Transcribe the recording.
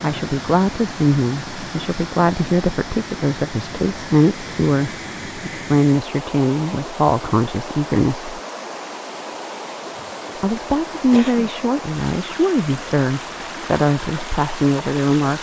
I shall be glad to see him. I shall be glad to hear the particulars of his case and its cure," exclaimed Mr. Channing, with all conscious eagerness. "I was back again very shortly, I assure you, sir," said Arthur, passing over the remark